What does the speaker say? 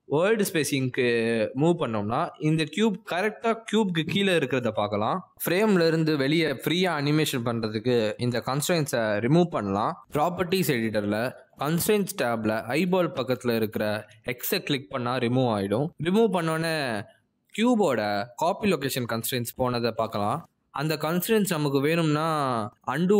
World ஸ்பேசிங்க்கு move பண்ணோம்னா இந்த cube கரெக்டாக கியூப்க்கு கீழே இருக்கிறத பார்க்கலாம். ஃப்ரேம்ல இருந்து வெளியே ஃப்ரீயாக அனிமேஷன் பண்ணுறதுக்கு இந்த கன்ஸ்ட்ரெயின்ஸை ரிமூவ் பண்ணலாம். ப்ராப்பர்ட்டிஸ் எடிட்டரில் கன்ஸ்ட்ரெயின்ஸ் டேப்ல ஐபால் பக்கத்தில் இருக்கிற எக்ஸை கிளிக் பண்ணால் ரிமூவ் ஆகிடும். ரிமூவ் பண்ணோன்னே கியூபோட காப்பி லொகேஷன் கன்ஸ்ட்ரெயின்ஸ் போனதை பார்க்கலாம். அந்த கன்ஸ்ட்ரெயின்ஸ் நமக்கு வேணும்னா அண்டு